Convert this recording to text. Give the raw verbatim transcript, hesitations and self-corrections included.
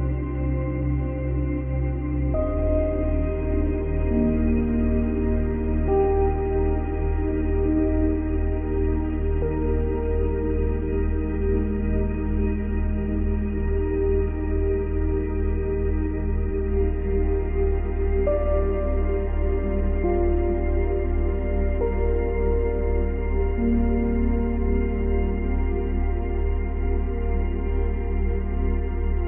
(no speech)